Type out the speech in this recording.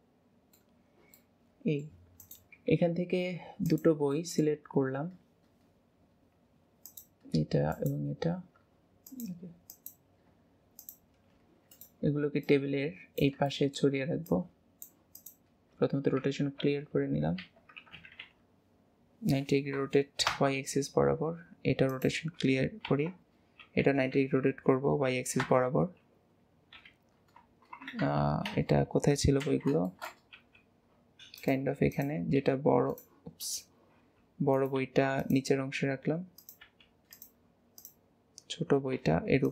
এখান থেকে দুটো বই সিলেক্ট করলাম, এটা এবং এটা, এগুলোকে টেবিলের এই পাশে ছড়িয়ে রাখবো। প্রথমত রোটেশন ক্লিয়ার করে নিলাম, 90 ডিগ্রি রোটেট y অ্যাক্সিস বরাবর। এটা রোটেশন ক্লিয়ার করি, এটা 90 ডিগ্রি রোটেট করব y অ্যাক্সিস বরাবর। এটা কোথায় ছিল বইগুলো? কাইন্ড অফ এখানে, যেটা বড় বইটা নিচের অংশে রাখলাম, ছোট বইটা এর